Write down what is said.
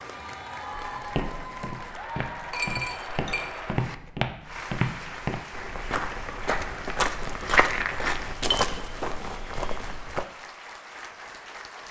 (no speech)